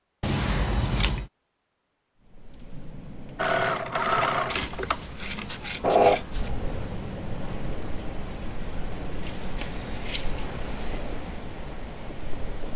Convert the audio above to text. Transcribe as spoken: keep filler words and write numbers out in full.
(no speech)